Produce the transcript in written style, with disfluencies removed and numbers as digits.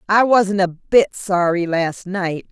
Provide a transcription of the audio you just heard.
I wasn't a bit sorry last night.